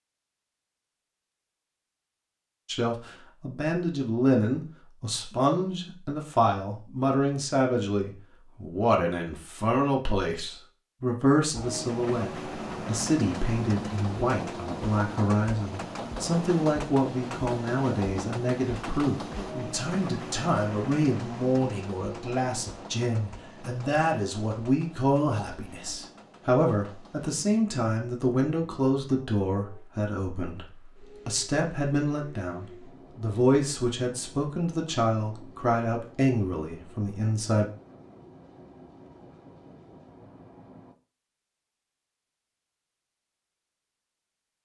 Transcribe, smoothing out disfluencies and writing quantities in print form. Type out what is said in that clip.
Shelf a bandage of linen, a sponge, and a file, muttering savagely, "What an infernal place!" Reverse the silhouette. A city painted in white on a black horizon. Something like what we call nowadays a negative proof. From time to time a ray of morning or a glass of gin, and that is what we call happiness. However, at the same time that the window closed, the door had opened. A step had been let down. The voice which had spoken to the child cried out angrily from the inside.